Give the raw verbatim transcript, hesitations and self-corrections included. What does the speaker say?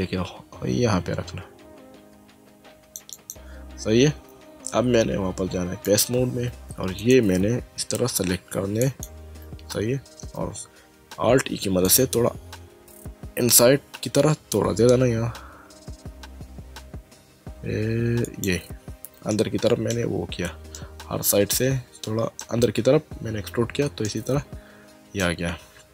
यहाँ पे रखना। सही है। अब मैंने वापस जाना है पेस्ट मोड में और ये मैंने इस तरह सेलेक्ट करने। सही है। और आल्ट ई की मदद से थोड़ा इनसाइड की तरह थोड़ा दे देना यहाँ, ये अंदर की तरफ मैंने वो किया, हर साइड से थोड़ा अंदर की तरफ मैंने एक्सट्रूड किया तो इसी तरह ये आ गया।